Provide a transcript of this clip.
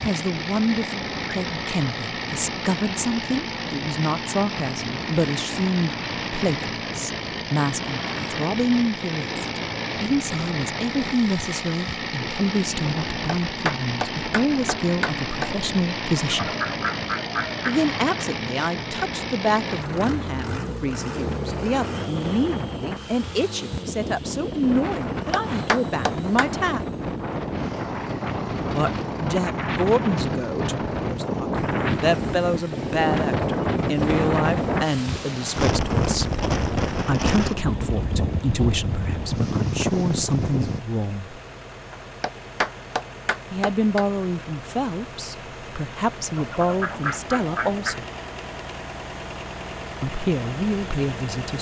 Has the wonderful Craig Kennedy discovered something? It was not sarcasm, but assumed playfulness, masking a throbbing curiosity. Inside was everything necessary, and Kennedy started to bind up the wounds with all the skill of a professional physician. Then absently I touched the back of one hand with the greasy fingers of the other, and immediately an itching set up so annoying that I had to abandon my task. But Jack Gordon's a goat, was the luck. That fellow's a bad actor, in real life, and a disgrace to us. I can't account for it. Intuition, perhaps, but I'm sure something's wrong. He had been borrowing from Phelps. Perhaps he had borrowed from Stella also. Up here, we'll pay a visit to